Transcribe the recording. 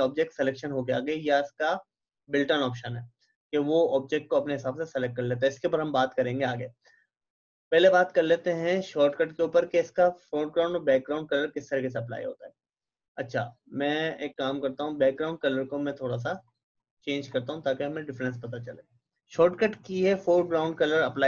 Object selection होके आ गई, या इसका बिल्ट इन ऑप्शन है कि वो ऑब्जेक्ट को अपने हिसाब से सेलेक्ट कर लेता है। इसके ऊपर हम बात करेंगे आगे। पहले बात कर लेते हैं शॉर्टकट के ऊपर कि इसका फोरग्राउंड और बैकग्राउंड कलर किस तरीके से अप्लाई होता है। अच्छा, मैं एक काम करता हूँ, बैकग्राउंड कलर को मैं थोड़ा सा चेंज करता हूँ ताकि हमें डिफरेंस पता चले। शॉर्टकट की है फोरग्राउंड कलर अप्लाई